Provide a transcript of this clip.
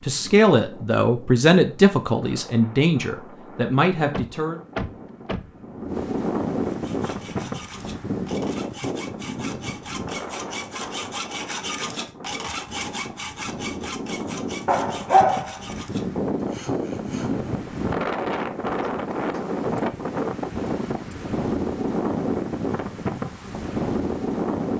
To scale it, though, presented difficulties and danger that might have deterred.